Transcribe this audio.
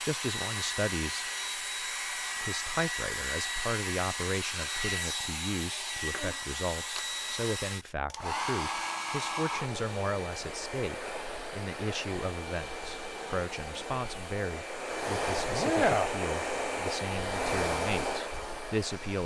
just as one studies his typewriter as part of the operation of putting it to use to effect results, so with any fact or truth, his fortunes are more or less at stake in the issue of events. Approach and response vary with the specific appeal of the same material mates. This appeal